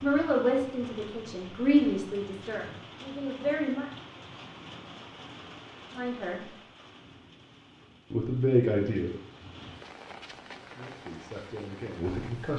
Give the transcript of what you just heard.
Marilla whisked into the kitchen, grievously disturbed. Something was very much behind her. With a vague idea. With a concussion.